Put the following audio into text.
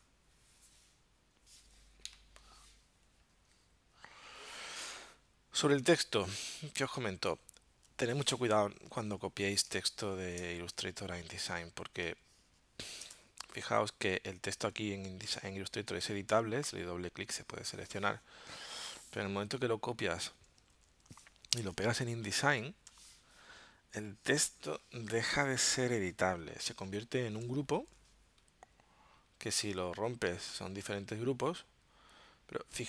Sobre el texto, ¿qué os comento? Tened mucho cuidado cuando copiéis texto de Illustrator a InDesign, porque fijaos que el texto aquí en Illustrator es editable, si le doy doble clic se puede seleccionar, pero en el momento que lo copias y lo pegas en InDesign, el texto deja de ser editable, se convierte en un grupo que si lo rompes son diferentes grupos, pero